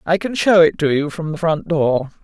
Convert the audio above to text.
I can show it to you from the front door.